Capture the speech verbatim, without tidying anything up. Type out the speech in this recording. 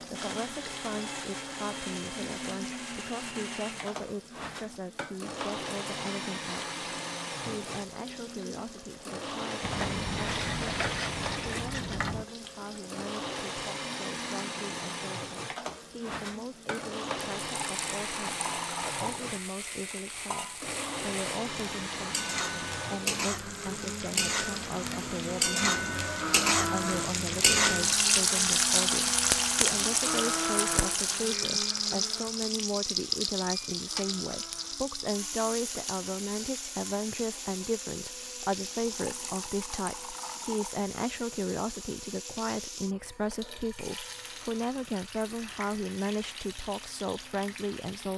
The thoracic spine is hard to maintain at once because we get over it just as we get over anything else. It is an actual curiosity to the child and the man can fathom how he managed to talk so strongly and so fast. He is the most easily excited of all time, but also the most easily calm. They were all freaking fast, and it looked as if they had come out of the wall behind. I knew on the little face facing the audience. The unreserved face of the creature, and so many more to be utilized in the same way. Books and stories that are romantic, adventurous, and different are the favorites of this type. He is an actual curiosity to the quiet, inexpressive people who never can fathom how he managed to talk so frankly and so